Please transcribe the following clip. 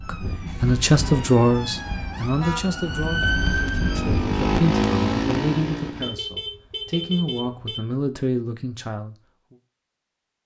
and a chest of drawers, and on the chest of drawers a painting of a lady with a parasol taking a walk with a military-looking child.